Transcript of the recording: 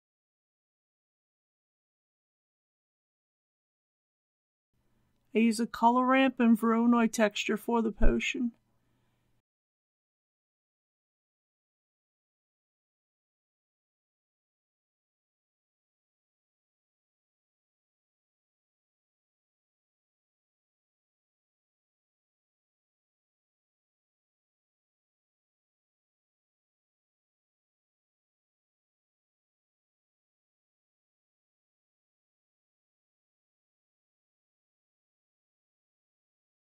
I use a color ramp and Voronoi texture for the potion.